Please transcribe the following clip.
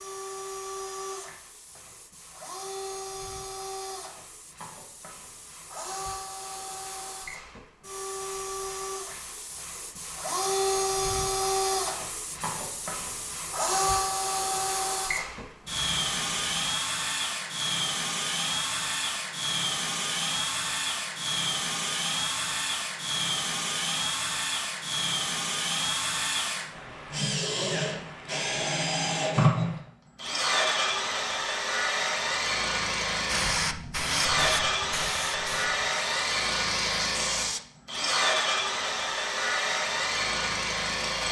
(no speech)